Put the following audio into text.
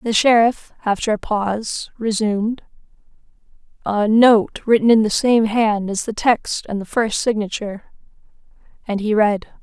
The sheriff, after a pause, resumed. A note written in the same hand as the text and the first signature. And he read,